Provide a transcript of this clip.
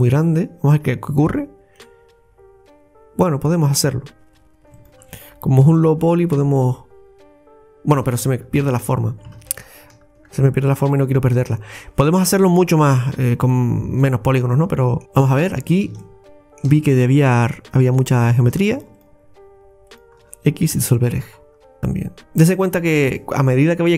muy grande. Vamos a ver qué ocurre. Bueno, podemos hacerlo. Como es un low poly podemos... Bueno, pero se me pierde la forma. Se me pierde la forma y no quiero perderla. Podemos hacerlo mucho más, con menos polígonos, ¿no? Pero vamos a ver, aquí vi que había mucha geometría. X y disolver eje también. Dese cuenta que a medida que vaya